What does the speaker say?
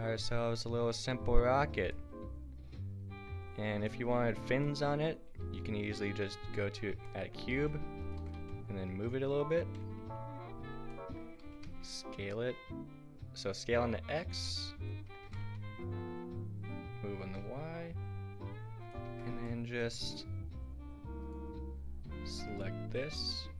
ourselves a little simple rocket. And if you wanted fins on it, you can easily just go to at cube and then move it a little bit. Scale it. So scale on the X, move on the Y, and then just select this